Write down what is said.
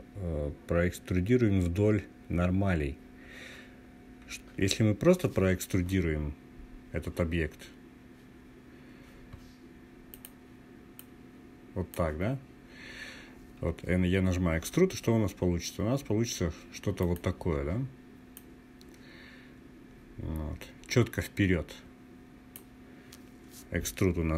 проэкструдируем вдоль нормалей. Если мы просто проэкструдируем этот объект, вот так, да? Вот я нажимаю экструд, и что у нас получится? У нас получится что-то вот такое, да? Вот. Четко вперед. Экструд у нас